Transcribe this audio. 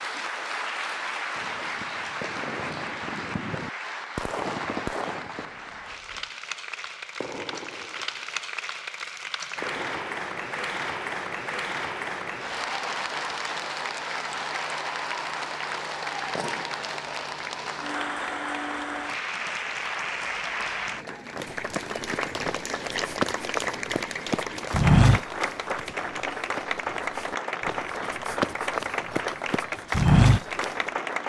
(no speech)